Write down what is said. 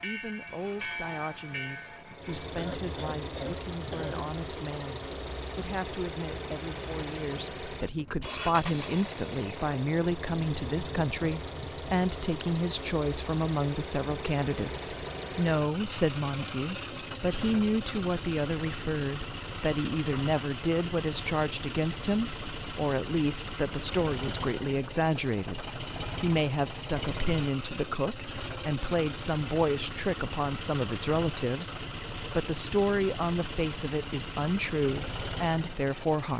Even old Diogenes, who spent his life looking for an honest man, would have to admit every 4 years that he could spot him instantly by merely coming to this country and taking his choice from among the several candidates. No, said Montague, but he knew to what the other referred, that he either never did what is charged against him, or at least that the story was greatly exaggerated. He may have stuck a pin into the cook and played some boyish trick upon some of his relatives, but the story on the face of it is untrue and therefore hard.